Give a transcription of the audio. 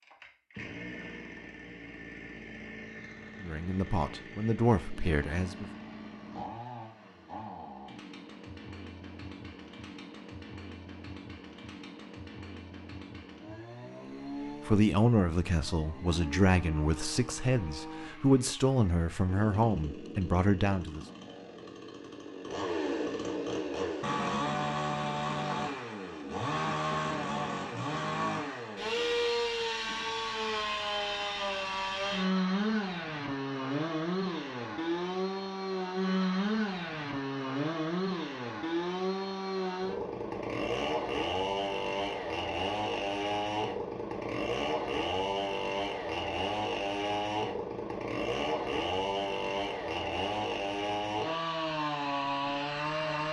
Ring in the pot when the dwarf appeared as before. For the owner of the castle was a dragon with 6 heads, who had stolen her from her home and brought her down to this.